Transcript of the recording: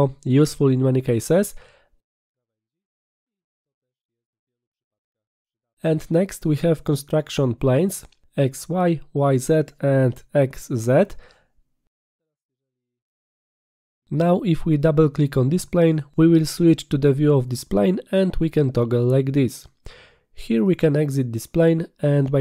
useful in many cases. And next we have construction planes XY, YZ and XZ. Now if we double click on this plane, we will switch to the view of this plane and we can toggle like this. Here we can exit this plane, and by